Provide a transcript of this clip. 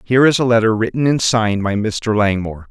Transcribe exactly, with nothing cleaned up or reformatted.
Here is a letter written and signed by Mister Langmore.